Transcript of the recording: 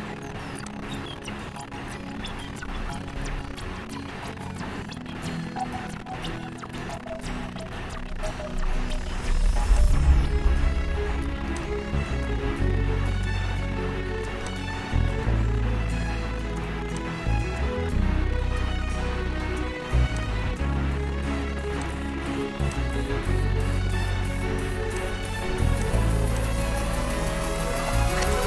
(no speech)